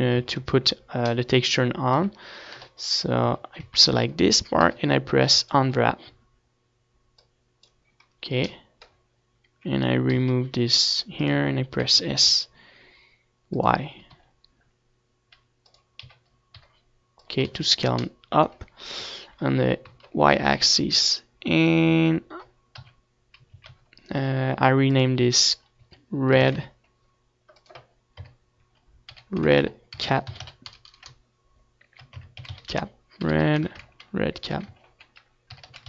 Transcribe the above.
to put the texture on. So I select this part and I press unwrap. Okay, and I remove this here and I press S, Y. Okay, to scale up on the Y axis, and I rename this red cap, red cap.